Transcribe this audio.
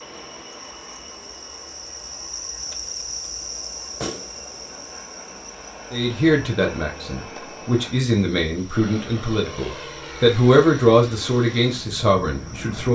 They adhered to that maxim, which is in the main prudent and political, that whoever draws the sword against his sovereign should throw